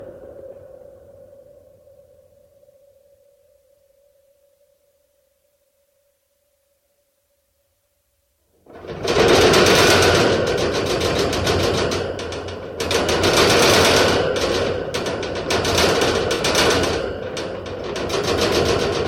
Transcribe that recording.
(no speech)